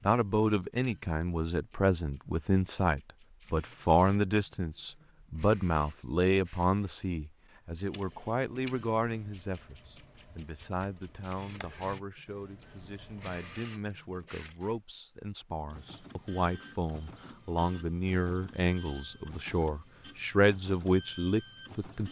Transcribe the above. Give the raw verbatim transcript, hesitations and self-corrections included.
Not a boat of any kind was at present within sight, but far in the distance Budmouth lay upon the sea, as it were quietly regarding his efforts, and beside the town the harbor showed its position by a dim meshwork of ropes and spars of white foam along the nearer angles of the shore, shreds of which licked the